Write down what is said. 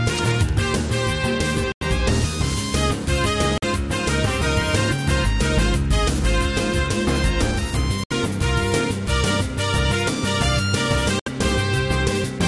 (no speech)